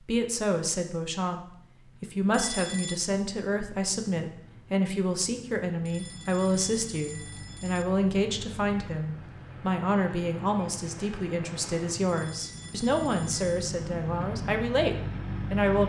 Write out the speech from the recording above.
"Be it so," said Beauchamp. "If you must have me descend to earth, I submit, and if you will seek your enemy, I will assist you, and I will engage to find him, my honor being almost as deeply interested as yours." "There's no one, sir," said Danglars. "I relate, and I will